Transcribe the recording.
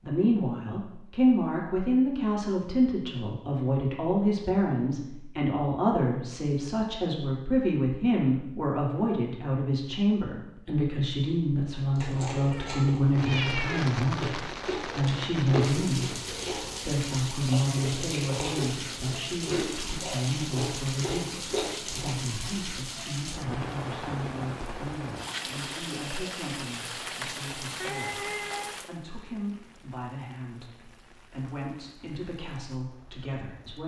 Meanwhile, King Mark within the castle of Tintagel avoided all his barons, and all others, save such as were privy with him, were avoided out of his chamber. And because she deemed that Sir Launcelot brought Queen Guinevere time wanted, and she had need, therefore Queen Margaret stayed with him, that she was to tell him what was the case. That in peace was seen to have understood about the kingdom, and she and his company and took him by the hand, and went into the castle together.